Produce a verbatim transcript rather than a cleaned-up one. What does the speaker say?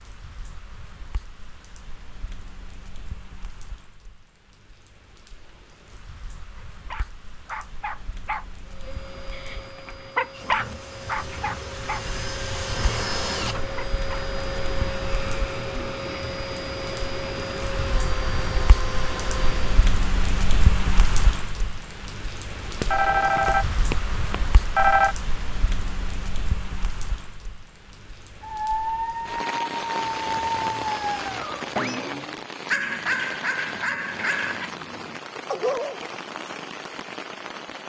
(no speech)